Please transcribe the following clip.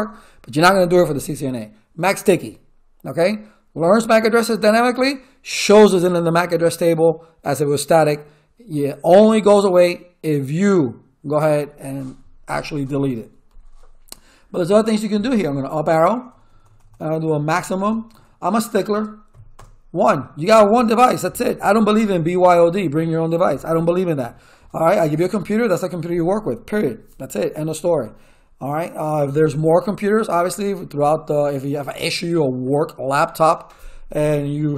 but you're not going to do it for the CCNA. MAC sticky, okay? Learns MAC addresses dynamically, shows us in the MAC address table as if it was static. It only goes away if you go ahead and actually delete it. But there's other things you can do here. I'm going to up arrow. I'm going to do a maximum. I'm a stickler. 1. You got one device. That's it. I don't believe in BYOD. Bring your own device. I don't believe in that. All right. I give you a computer. That's the computer you work with. Period. That's it. End of story. All right. If there's more computers, obviously, throughout if you have an issue, a work laptop, and you